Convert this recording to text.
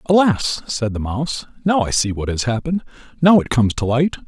"Alas!" said the Mouse, "now I see what has happened. Now it comes to light.